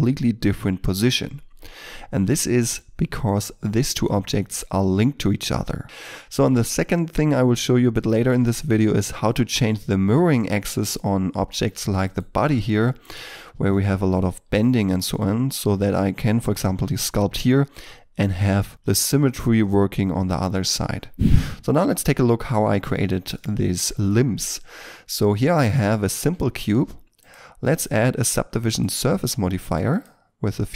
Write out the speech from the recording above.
completely different position. And this is because these two objects are linked to each other. So and the second thing I will show you a bit later in this video is how to change the mirroring axis on objects like the body here, where we have a lot of bending and so on, so that I can, for example, sculpt here and have the symmetry working on the other side. So now let's take a look how I created these limbs. So here I have a simple cube. Let's add a subdivision surface modifier with a